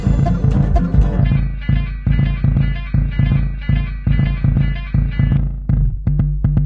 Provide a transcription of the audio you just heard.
(no speech)